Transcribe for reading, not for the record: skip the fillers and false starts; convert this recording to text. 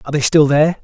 Are they still there?